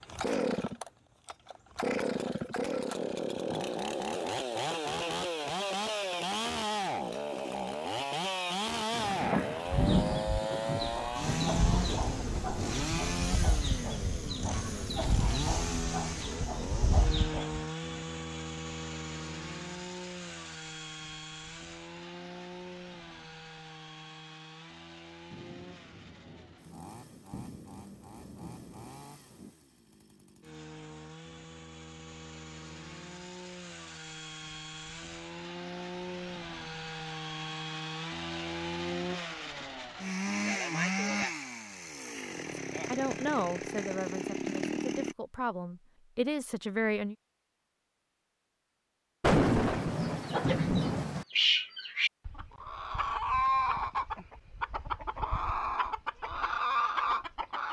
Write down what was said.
I don't know, said the Reverend Septimus. It's a difficult problem. It is such a very unusual.